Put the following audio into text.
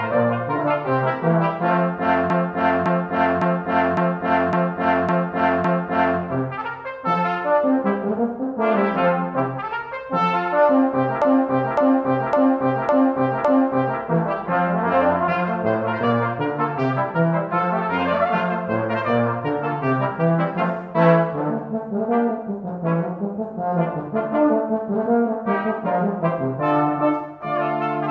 (no speech)